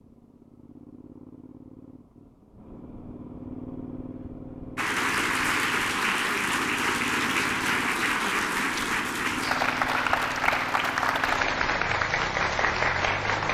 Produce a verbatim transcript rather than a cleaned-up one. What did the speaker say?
(no speech)